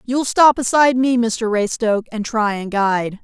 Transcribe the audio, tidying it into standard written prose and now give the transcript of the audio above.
You'll stop beside me, Mr. Raystoke, and try and guide.